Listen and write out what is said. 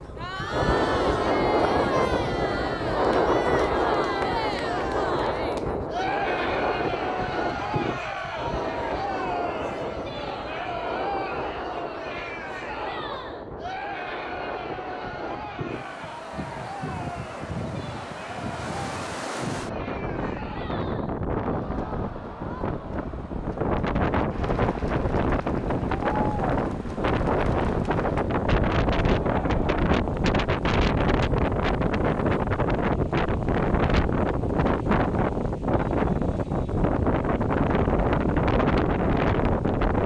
(no speech)